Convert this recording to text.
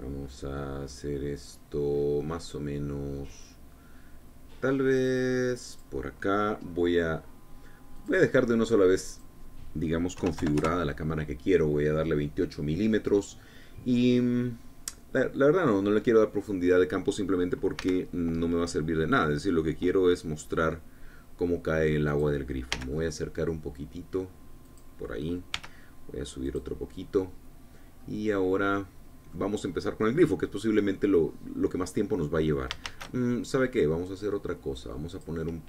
Vamos a hacer esto más o menos, tal vez por acá. Voy a dejar de una sola vez, digamos, configurada la cámara que quiero. Voy a darle 28 milímetros y la verdad no le quiero dar profundidad de campo simplemente porque no me va a servir de nada. Es decir, lo que quiero es mostrar cómo cae el agua del grifo. Me voy a acercar un poquitito por ahí, voy a subir otro poquito y ahora vamos a empezar con el grifo, que es posiblemente lo que más tiempo nos va a llevar. ¿Sabe qué? Vamos a hacer otra cosa. Vamos a poner un